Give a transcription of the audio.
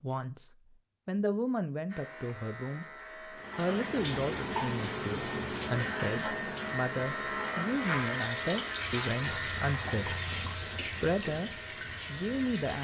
Once, when the woman went up to her room, her little daughter came up to and said, "Mother, give me an apple." She went and said, "Brother, give me the